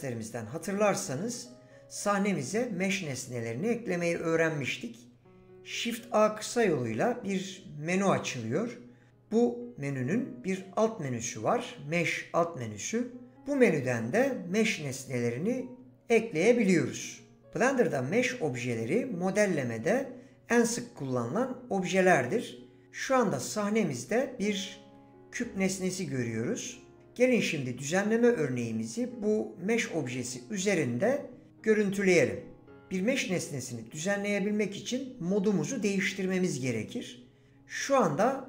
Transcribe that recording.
derslerimizden hatırlarsanız sahnemize mesh nesnelerini eklemeyi öğrenmiştik. Shift A kısa yoluyla bir menü açılıyor. Bu menünün bir alt menüsü var. Mesh alt menüsü. Bu menüden de mesh nesnelerini ekleyebiliyoruz. Blender'da mesh objeleri modellemede en sık kullanılan objelerdir. Şu anda sahnemizde bir küp nesnesi görüyoruz. Gelin şimdi düzenleme örneğimizi bu mesh objesi üzerinde görüntüleyelim. Bir mesh nesnesini düzenleyebilmek için modumuzu değiştirmemiz gerekir. Şu anda